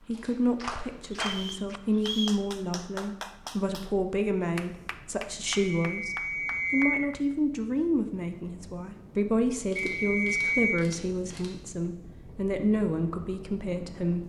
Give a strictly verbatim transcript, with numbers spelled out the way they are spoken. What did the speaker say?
He could not picture to himself anything more lovely. But a poor beggar maid, such as she was, he might not even dream of making his wife. Everybody said that he was as clever as he was handsome, and that no one could be compared to him.